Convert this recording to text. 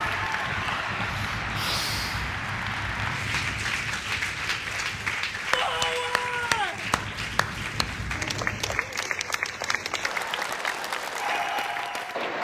(no speech)